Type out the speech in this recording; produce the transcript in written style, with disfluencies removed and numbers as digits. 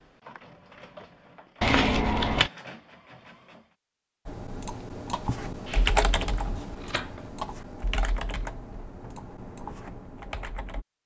(no speech)